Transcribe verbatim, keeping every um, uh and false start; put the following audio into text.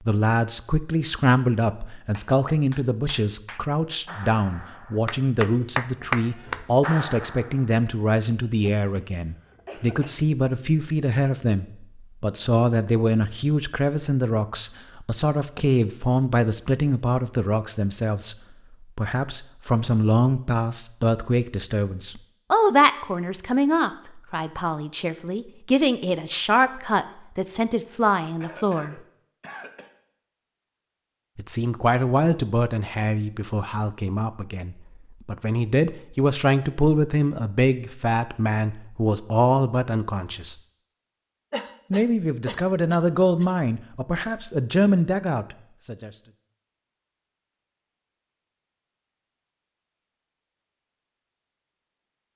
The lads quickly scrambled up and, skulking into the bushes, crouched down, watching the roots of the tree, almost expecting them to rise into the air again. They could see but a few feet ahead of them, but saw that they were in a huge crevice in the rocks, a sort of cave formed by the splitting apart of the rocks themselves, perhaps from some long past earthquake disturbance. "Oh, that corner's coming off," cried Polly cheerfully, giving it a sharp cut that sent it flying on the floor. It seemed quite a while to Bert and Harry before Hal came up again, but when he did, he was trying to pull with him a big, fat man who was all but unconscious. "Maybe we've discovered another gold mine, or perhaps a German dugout," suggested.